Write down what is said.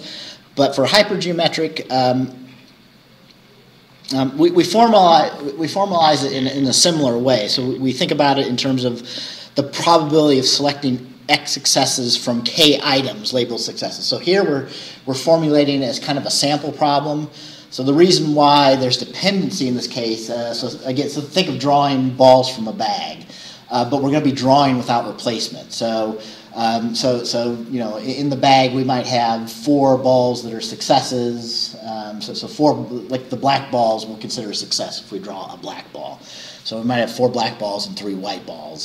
But for hypergeometric, we formalize it in a similar way. So we think about it in terms of the probability of selecting X successes from K items labeled successes. So here we're formulating it as kind of a sample problem. So the reason why there's dependency in this case, so think of drawing balls from a bag, but we're going to be drawing without replacement. So you know, in the bag we might have 4 balls that are successes. So 4, like the black balls, we'll consider a success if we draw a black ball. So we might have 4 black balls and 3 white balls.